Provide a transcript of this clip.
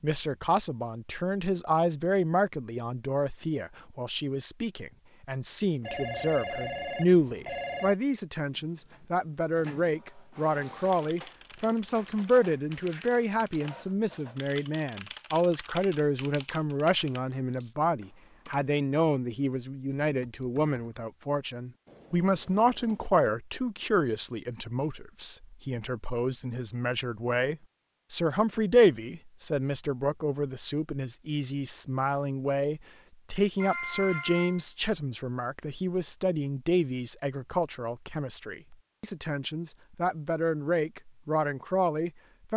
Mr. Casaubon turned his eyes very markedly on Dorothea while she was speaking, and seemed to observe her newly. By these attentions that veteran rake, Rawdon Crawley, found himself converted into a very happy and submissive married man. All his creditors would have come rushing on him in a body, had they known that he was united to a woman without fortune. "We must not inquire too curiously into motives," he interposed in his measured way. "Sir Humphry Davy," said Mr. Brooke over the soup in his easy, smiling way, taking up Sir James Chetham's remark that he was studying Davy's agricultural chemistry. These attentions that veteran rake, Rawdon Crawley,